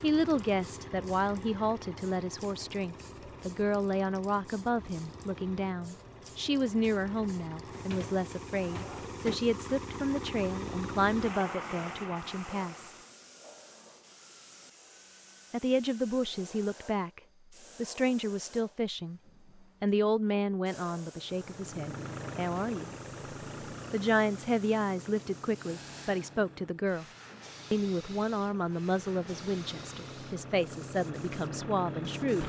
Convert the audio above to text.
He little guessed that while he halted to let his horse drink, the girl lay on a rock above him, looking down. She was nearer home now, and was less afraid, so she had slipped from the trail and climbed above it there to watch him pass. At the edge of the bushes he looked back. The stranger was still fishing, and the old man went on with a shake of his head. "How are you?" The giant's heavy eyes lifted quickly, but he spoke to the girl, leaning with one arm on the muzzle of his Winchester. His face had suddenly become suave and shrewd,